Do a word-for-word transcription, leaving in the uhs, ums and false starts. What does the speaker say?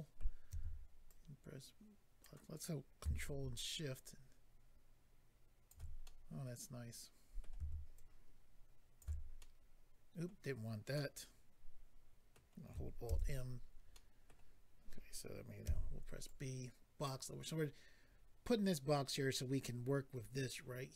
Press, let's go Control and Shift. Oh, that's nice. Oop, didn't want that. I'll hold Alt M. Okay, so I mean, you know, we'll press B. Box over. So we're putting this box here so we can work with this right